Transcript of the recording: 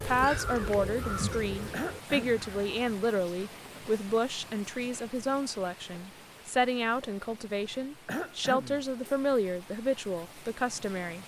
Paths are bordered and screened, figuratively and literally, with bush and trees of his own selection. Setting out in cultivation, shelters of the familiar, the habitual, the customary,